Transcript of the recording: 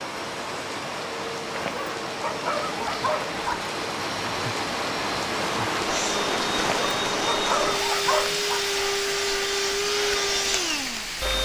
(no speech)